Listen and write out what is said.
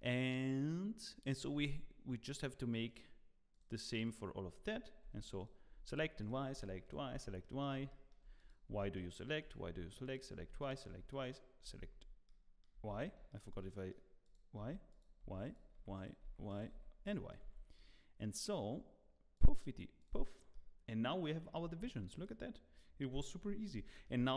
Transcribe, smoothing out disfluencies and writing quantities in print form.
And so we just have to make the same for all of that. And so select and Y, select Y, select Y. Why do you select? Why do you select? Select Y, select Y, select Y. I forgot if I Y, Y, Y, Y, and Y. And so poofity poof. And now we have our divisions. Look at that. It was super easy. And now